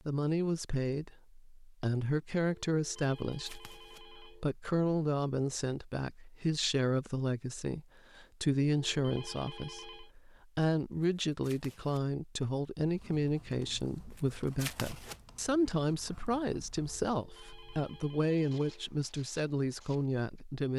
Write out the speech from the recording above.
The money was paid, and her character established, but Colonel Dobbin sent back his share of the legacy to the insurance office and rigidly declined to hold any communication with Rebecca, sometimes surprised himself at the way in which Mr. Sedley's cognac diminished.